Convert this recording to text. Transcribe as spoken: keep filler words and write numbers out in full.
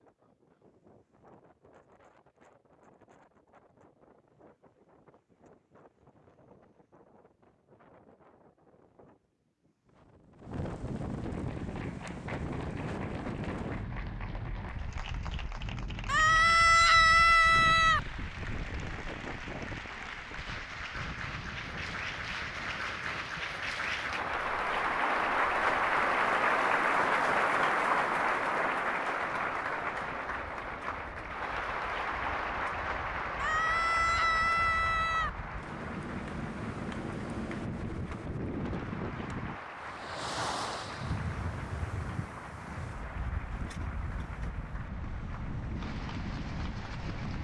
(no speech)